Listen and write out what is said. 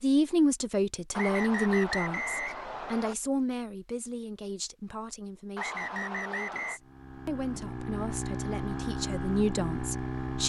The evening was devoted to learning the new dance, and I saw Mary busily engaged imparting information among the ladies. I went up and asked her to let me teach her the new dance.